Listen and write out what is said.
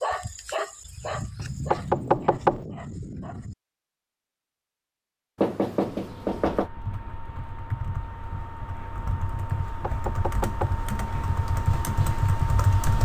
(no speech)